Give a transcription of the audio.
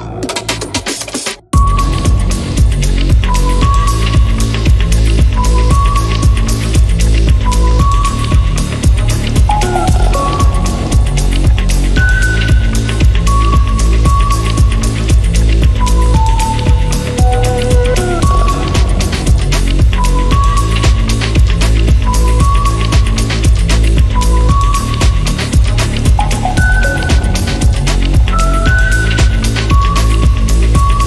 (no speech)